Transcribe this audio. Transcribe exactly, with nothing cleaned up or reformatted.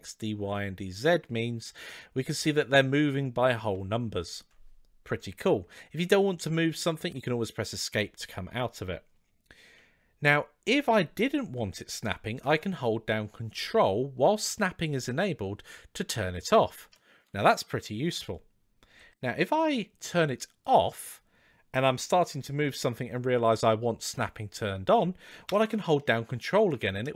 dy and dz means, we can see that they're moving by whole numbers. Pretty cool. If you don't want to move something, you can always press escape to come out of it. Now, if I didn't want it snapping, I can hold down control while snapping is enabled to turn it off. Now that's pretty useful. Now, if I turn it off and I'm starting to move something and realize I want snapping turned on, well, I can hold down control again and it